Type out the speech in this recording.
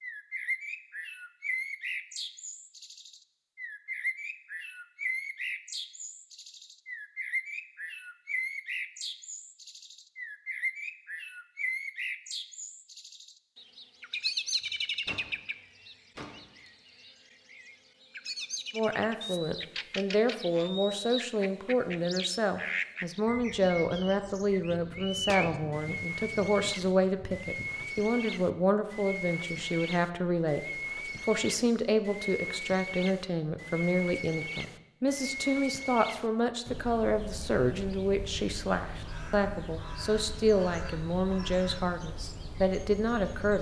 More affluent, and therefore more socially important than herself. As Mormon Joe unwrapped the lead rope from the saddle horn and took the horses away to picket, he wondered what wonderful adventure she would have to relate, for she seemed able to extract entertainment from nearly anything. Mrs. Toomey's thoughts were much the color of the surge into which she slashed, implacable, so steel-like in Mormon Joe's hardness, that it did not occur